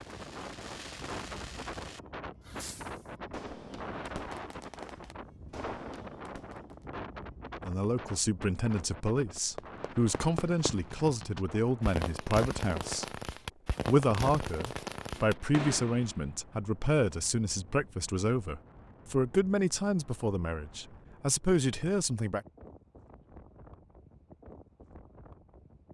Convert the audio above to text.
And the local superintendent of police, who was confidentially closeted with the old man in his private house. Wither Harker, by previous arrangement, had repaired as soon as his breakfast was over. For a good many times before the marriage, I suppose you'd hear something back.